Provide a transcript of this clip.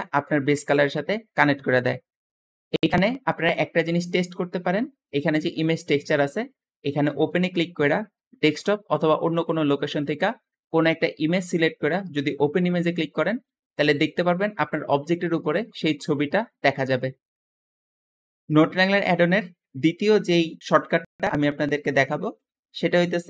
আপনার বেস কালারের সাথে কানেক্ট করে দেয়। এখানে আপনারা একটা জিনিস টেস্ট করতে পারেন, এখানে যে ইমেজ টেক্সচার আছে এখানে ওপেনে ক্লিক করে ডেস্কটপ অথবা অন্য কোনো লোকেশন থেকে কোনো একটা ইমেজ সিলেক্ট করে যদি ওপেন ইমেজে ক্লিক করেন তাহলে দেখতে পারবেন আপনার অবজেক্টের উপরে সেই ছবিটা দেখা যাবে। নোট র্যাংলার অ্যাডনের দ্বিতীয় যেই শর্টকাটটা আমি আপনাদেরকে দেখাবো সেটা হইতেছে